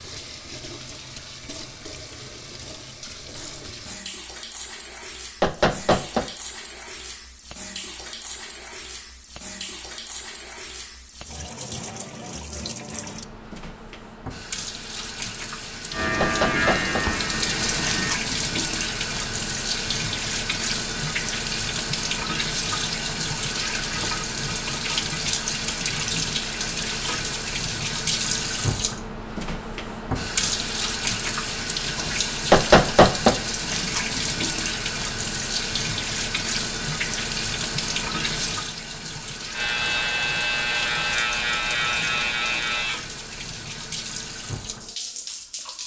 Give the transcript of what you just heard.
(no speech)